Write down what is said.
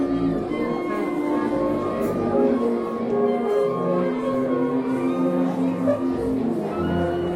(no speech)